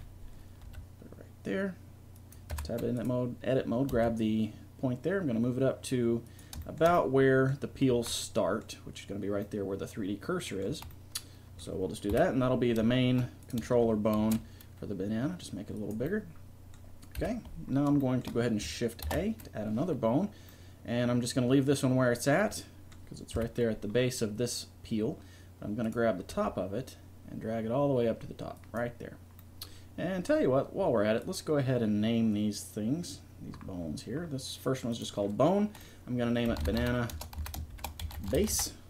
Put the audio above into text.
Put it right there. Tab it in that mode, edit mode, grab the point there. I'm going to move it up to about where the peels start, which is going to be right there where the 3D cursor is. So we'll just do that, and that'll be the main controller bone for the banana. Just make it a little bigger. Okay, now I'm going to go ahead and Shift A to add another bone, and I'm just going to leave this one where it's at because it's right there at the base of this peel. I'm going to grab the top of it and drag it all the way up to the top, right there. And tell you what, while we're at it, let's go ahead and name these things, these bones here. This first one is just called bone. I'm going to name it banana base.